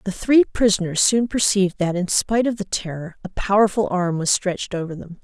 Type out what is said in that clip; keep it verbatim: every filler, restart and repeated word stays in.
The three prisoners soon perceived that, in spite of the terror, a powerful arm was stretched over them.